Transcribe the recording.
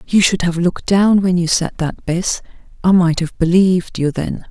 You should have looked down when you said that, Bess. I might have believed you then.